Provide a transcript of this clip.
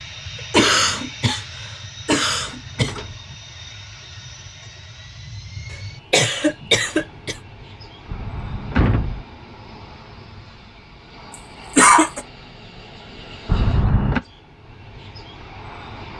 (no speech)